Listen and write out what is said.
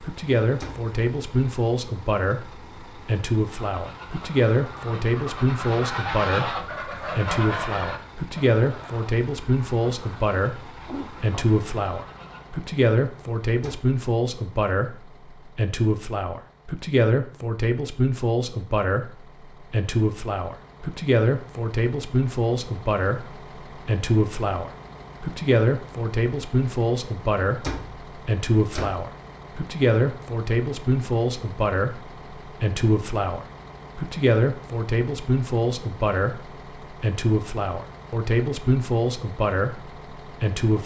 Put together 4 tablespoonfuls of butter and 2 of flour. Put together 4 tablespoonfuls of butter and 2 of flour. Put together 4 tablespoonfuls of butter and 2 of flour. Put together 4 tablespoonfuls of butter and 2 of flour. Put together 4 tablespoonfuls of butter and 2 of flour. Put together 4 tablespoonfuls of butter and 2 of flour. Put together 4 tablespoonfuls of butter and 2 of flour. Put together 4 tablespoonfuls of butter and 2 of flour. Put together 4 tablespoonfuls of butter and 2 of flour. 4 tablespoonfuls of butter and 2 of